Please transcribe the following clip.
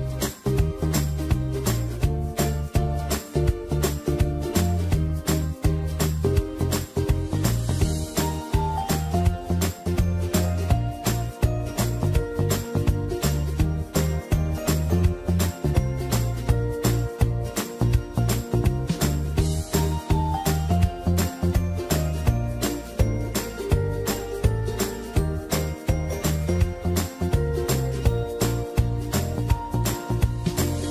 (no speech)